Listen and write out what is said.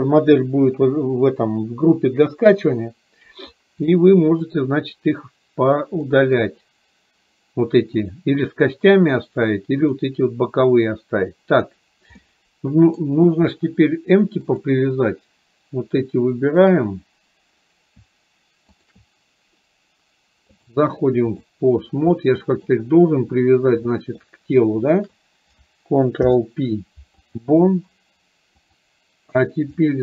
Модель будет в группе для скачивания. И вы можете, значит, их поудалять. Вот эти. Или с костями оставить, или вот эти вот боковые оставить. Так. Нужно же теперь эмки попривязать. Вот эти выбираем. Заходим в постмод. Я же как теперь должен привязать, значит, к телу, да? Ctrl-P. Bond. А теперь